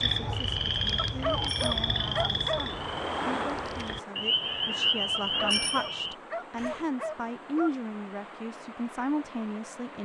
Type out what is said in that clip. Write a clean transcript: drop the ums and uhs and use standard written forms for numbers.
which he has left untouched, and hence by injuring refuse you can simultaneously